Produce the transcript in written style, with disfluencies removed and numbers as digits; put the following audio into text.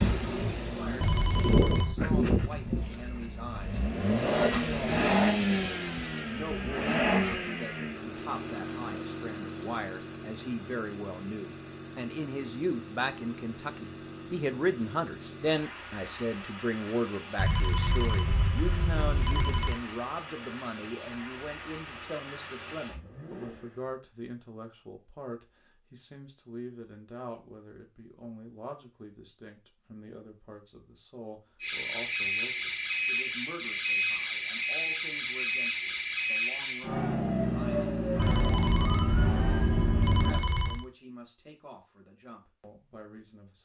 saw the white in the enemy's eyes. No warrior that he could top that high a strand of wire, as he very well knew. And in his youth, back in Kentucky, he had ridden hunters. Then I said, to bring Wardrop back to his story, "You found you had been robbed of the money, and you went in to tell Mr. Fleming." With regard to the intellectual part, he seems to leave it in doubt whether it be only logically distinct from the other parts of the soul, or also local. It is murderously high, and all things were against it. The long run, the rise of the ground, from which he must take off for the jump. By reason of his